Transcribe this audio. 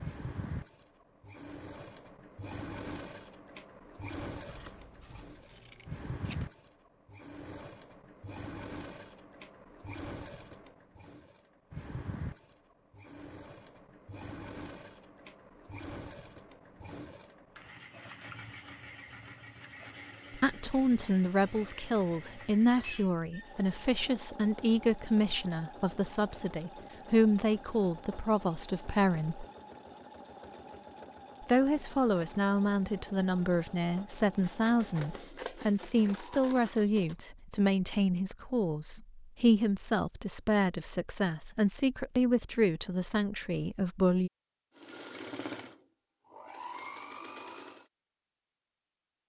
At Taunton, the rebels killed, in their fury, an officious and eager commissioner of the subsidy, whom they called the Provost of Perrin. Though his followers now amounted to the number of near 7,000, and seemed still resolute to maintain his cause, he himself despaired of success, and secretly withdrew to the sanctuary of Beaulieu.